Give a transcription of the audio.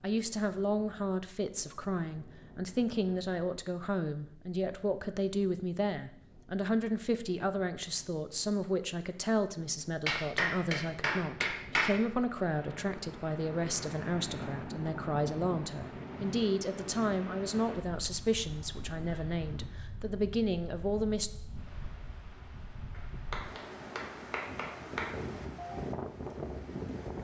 I used to have long, hard fits of crying, and thinking that I ought to go home, and yet what could they do with me there? And 150 other anxious thoughts, some of which I could tell to Mrs. Medlicott, and others I could not. She came upon a crowd attracted by the arrest of an aristocrat, and their cries alarmed her. Indeed, at the time, I was not without suspicions, which I never named, that the beginning of all the